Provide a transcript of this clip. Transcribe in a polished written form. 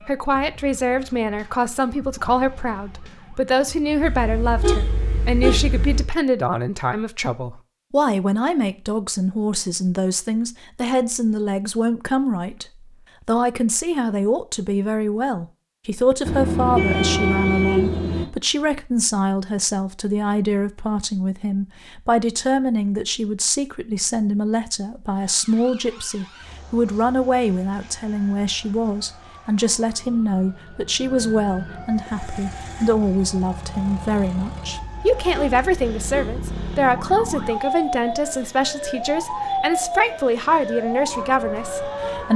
Her quiet, reserved manner caused some people to call her proud, but those who knew her better loved her, and knew she could be depended on in time of trouble. Why, when I make dogs and horses and those things, the heads and the legs won't come right, though I can see how they ought to be very well. She thought of her father as she ran along, but she reconciled herself to the idea of parting with him by determining that she would secretly send him a letter by a small gypsy who would run away without telling where she was, and just let him know that she was well and happy and always loved him very much. You can't leave everything to servants. There are clothes to think of, and dentists and special teachers, and it's frightfully hard to get a nursery governess.